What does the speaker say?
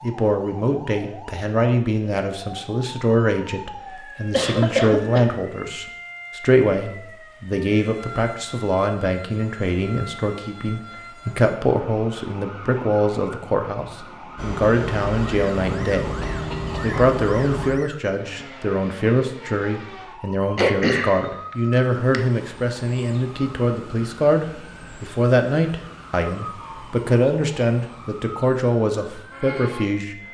They bore a remote date, the handwriting being that of some solicitor or agent, and the signature of the landholders. Straightway, they gave up the practice of law in banking and trading and storekeeping, and cut portholes in the brick walls of the courthouse, and guarded town and jail night and day. They brought their own fearless judge, their own fearless jury, and their own fearless guard. You never heard him express any enmity toward the police guard before that night, Hagen, but could understand that the cordial was a febrifuge